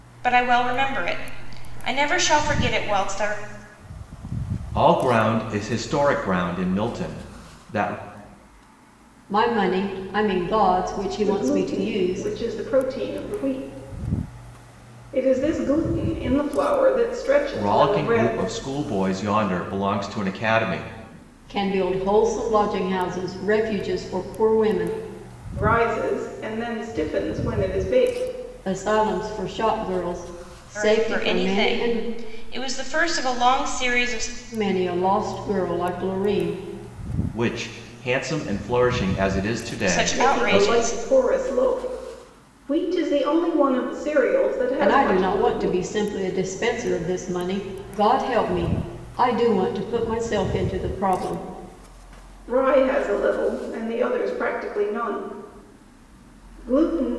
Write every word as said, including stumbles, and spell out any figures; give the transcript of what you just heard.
but I well remember it. I never shall forget it whilst our... All ground is historic ground in Milton. That... My money, I mean God's, which he wants me to use. Which is the protein of the wheat. It is this gluten in the flour that stretches the rollicking group of schoolboys yonder belongs to an academy. Can build wholesome lodging houses, refuges for poor women. Rises and then stiffens when it is baked. Asylums for shop girls. Safety for anything. It was the first of a long series of many a lost girl like Lorene. Which, handsome and flourishing as it is today, such outrageous. Like porous loaf. Wheat is the only one of the cereals that has. And I do not want to be simply a dispenser of this money. God help me. I do want to put myself into the problem. Rye has a little, and the others practically none. Gluten